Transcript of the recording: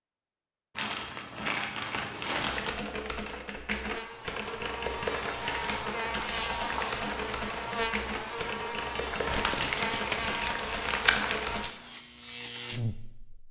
(no speech)